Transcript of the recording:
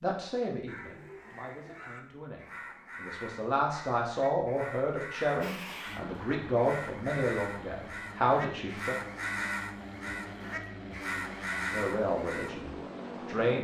That same evening, my visit came to an end, and this was the last I saw or heard of Cherry and the Greek god for many a long day. How did she fit? Her real religion, drained